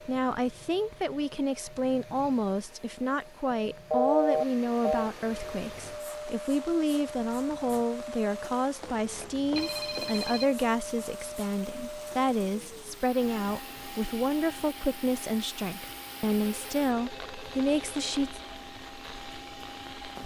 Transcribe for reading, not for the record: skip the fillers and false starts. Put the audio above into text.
Now, I think that we can explain almost, if not quite, all that we know about earthquakes, if we believe that on the whole, they are caused by steam and other gases expanding. That is, spreading out with wonderful quickness and strength. And then still, he makes the sheets